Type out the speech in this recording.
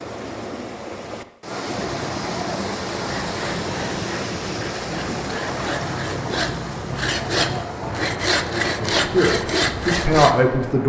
Here, this power opens the door.